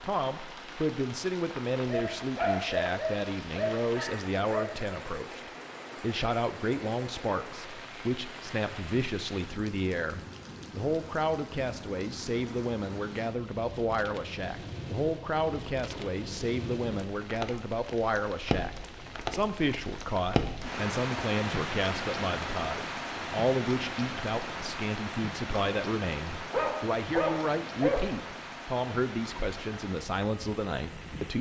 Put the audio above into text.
Tom, who had been sitting with the men in their sleeping shack that evening, rose as the hour of 10 approached. It shot out great long sparks, which snapped viciously through the air. The whole crowd of castaways, save the women, were gathered about the wireless shack. Some fish were caught, and some clams were cast up by the tide, all of which eked out the scanty food supply that remained. "Do I hear you right? Repeat." Tom heard these questions in the silence of the night. The two